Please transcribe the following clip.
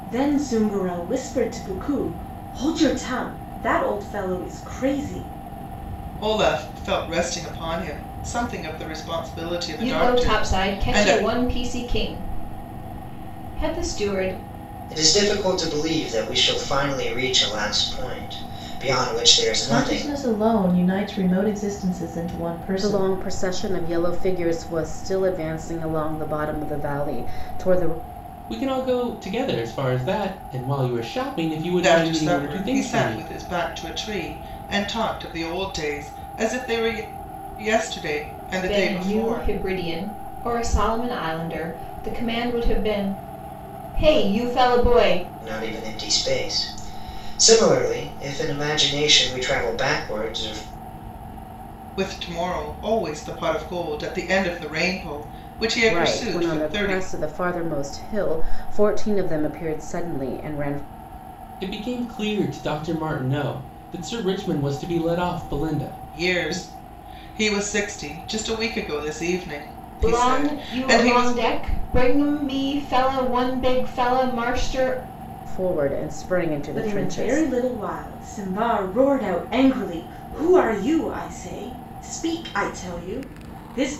Then Zumgorel whispered to Buku, "Hold your tongue, that old fellow is crazy." Olaf felt resting upon him something of the responsibility of a doctor. U-boat topside, catch a 1 PC king. Head the steward. It is difficult to believe that we shall finally reach a last point, beyond which there is nothing. Consciousness alone unites remote existences into one person. The long procession of yellow figures was still advancing along the bottom of the valley toward the... We can all go together as far as that, and while you were shopping, if you would mind eating 1 or 2 things. He sat with his back to a tree and talked of the old days as if they were yesterday and the day before. You Hebridean, or a Solomon Islander, the command would have been, "Hey, you fella boy!" Not even empty space. Similarly, if in imagination we travel backwards or... With tomorrow always the pot of gold at the end of the rainbow, which he had pursued when on the crest of the farthermost hill, 14 of them appeared suddenly and ran... It became clear to Dr. Martineau that Sir Richmond was to be let off Belinda. Years. He was 60, just a week ago this evening, he said. You along deck? Bring me fella, 1 big fella, marster... Forward and sprang into the trenches. But in a very little while, Simbar roared out angrily, "Who are you, I say? Speak, I tell you. This